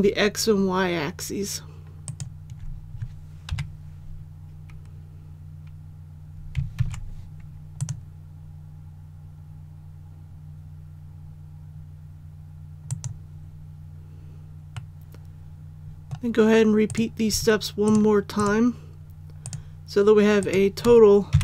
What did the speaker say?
the X and Y axes. And go ahead and repeat these steps one more time so that we have a total